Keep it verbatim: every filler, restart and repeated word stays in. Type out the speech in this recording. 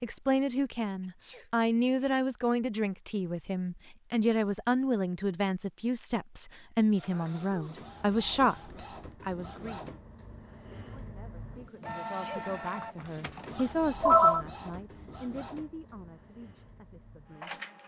Explain it who can. I knew that I was going to drink tea with him, and yet I was unwilling to advance a few steps and meet him on the road. I was shocked. I was grieved. I was never secretly resolved to go back to her. He saw us talking last night, and did me the honor to be jealous of me.